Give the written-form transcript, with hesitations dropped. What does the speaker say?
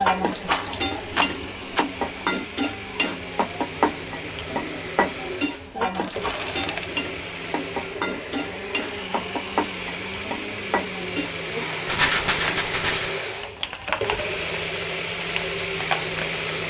(no speech)